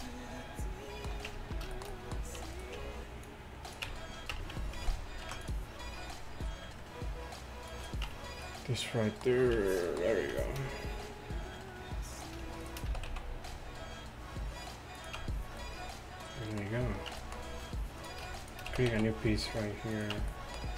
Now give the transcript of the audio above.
This right there. There you go. There you go. Create a new piece right here.